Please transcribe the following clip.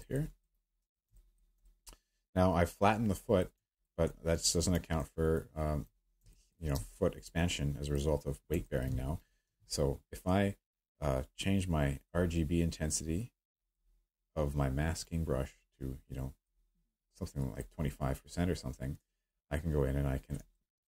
here. Now I flattened the foot, but that doesn't account for foot expansion as a result of weight bearing now. So if I change my RGB intensity of my masking brush to something like 25% or something, I can go in and I can